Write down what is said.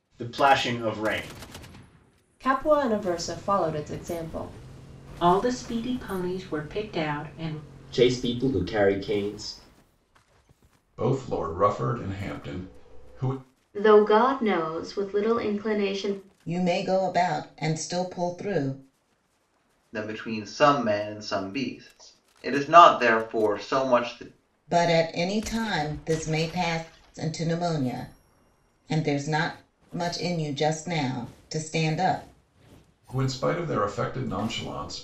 The plashing of rain. Capua and Aversa followed its example. All the speedy ponies were picked out and chased people who carried canes. Both Lord Rufford and Hampton, who, though God knows, with little inclination, you may go about and still pull through. Than between some men and some beasts. It is not, therefore, so much the... But at any time this may pass into pneumonia, and there's not much in you just now to stand up. Who, in spite of their affected nonchalance,